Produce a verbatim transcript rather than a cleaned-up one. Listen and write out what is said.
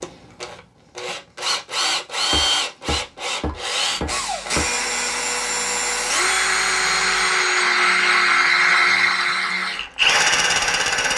(no speech)